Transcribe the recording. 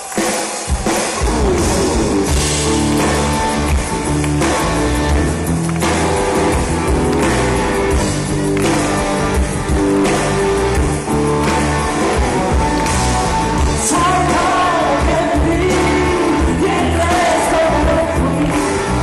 (no speech)